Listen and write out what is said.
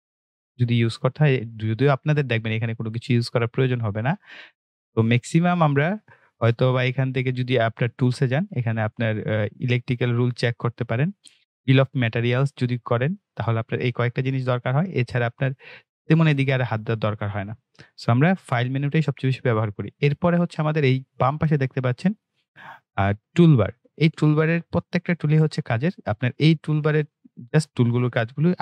যদি ইউজ করতে হয়, যদিও আপনাদের দেখবেন এখানে কোনো কিছু ইউজ করার প্রয়োজন হবে না। তো মেক্সিমাম আমরা হয়তোবা এখান থেকে যদি আপনার টুলসে যান, এখানে আপনার ইলেকট্রিক্যাল রুল চেক করতে পারেন। বিল অফ ম্যাটেরিয়ালস যদি করেন, তাহলে আপনার এই কয়েকটা জিনিস দরকার হয়। এছাড়া আপনার তেমন এদিকে আর হাত দেওয়ার দরকার হয় না। সো আমরা ফাইল মেনুটাই সবচেয়ে বেশি ব্যবহার করি। এরপরে হচ্ছে আমাদের এই বাম পাশে দেখতে পাচ্ছেন টুলবার। এই টুলবারের প্রত্যেকটা টুলই হচ্ছে কাজের। আপনার এই টুলবারের জাস্ট টুলগুলোর কাজগুলো